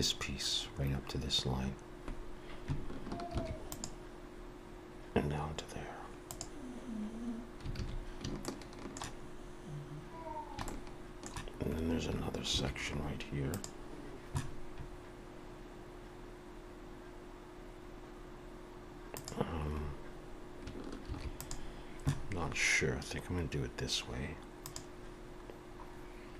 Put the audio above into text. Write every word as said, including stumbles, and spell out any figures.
this piece right up to this line and down to there. And then there's another section right here. Um, not sure. I think I'm going to do it this way.